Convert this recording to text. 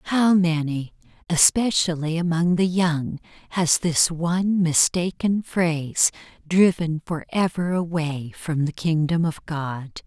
How many, especially among the young, has this one mistaken phrase driven forever away from the kingdom of God?